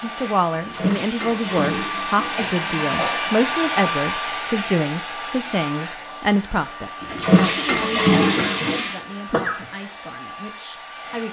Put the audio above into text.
Mr. Waller, in the intervals of work, talked a good deal, mostly of Edward, his doings, his sayings, and his prospects. After he always asked me to let me embark an ice garment, which I